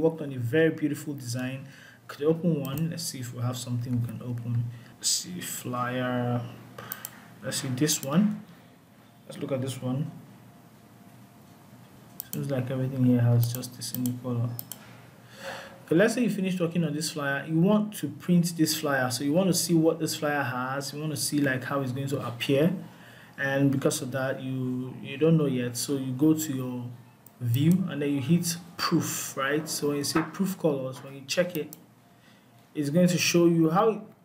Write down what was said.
Worked on a very beautiful design. Could open one. Let's see if we have something we can open. Let's see, flyer. Let's see this one. Let's look at this one. Seems like everything here has just the same color. Okay, let's say you finished working on this flyer. You want to print this flyer, so you want to see what this flyer has. You want to see like how it's going to appear, and because of that you don't know yet, so you go to your view and then you hit proof, right? So when you say proof colors, when you check it, it's going to show you how